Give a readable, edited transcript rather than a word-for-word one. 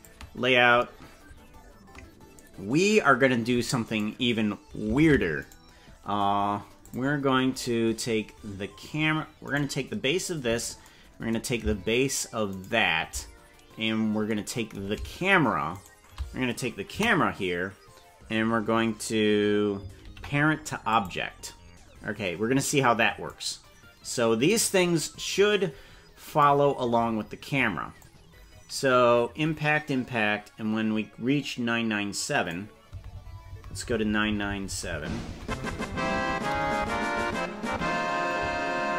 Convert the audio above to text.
layout. We are going to do something even weirder. We're going to take the camera, we're going to take the base of this, we're going to take the base of that, and we're going to take the camera, here, and we're going to parent to object. Okay, we're going to see how that works. So these things should follow along with the camera. So impact, and when we reach 997, let's go to 997.